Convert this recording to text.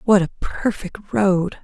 What a perfect road!